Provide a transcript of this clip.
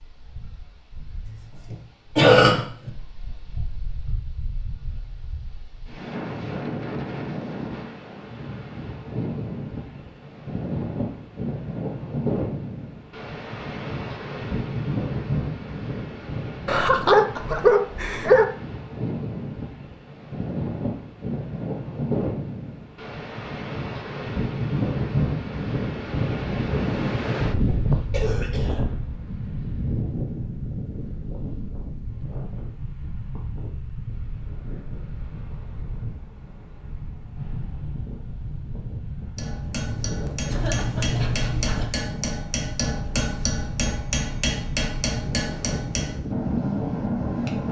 (no speech)